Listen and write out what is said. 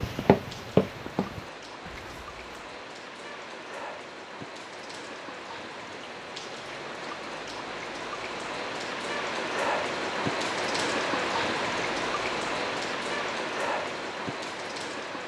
(no speech)